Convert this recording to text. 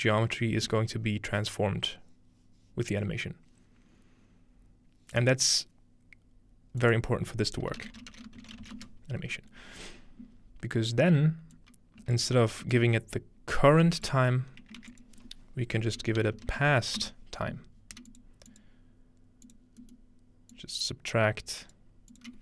geometry is going to be transformed with the animation. And that's very important for this to work, animation. Because then, instead of giving it the current time, we can just give it a past time. Just subtract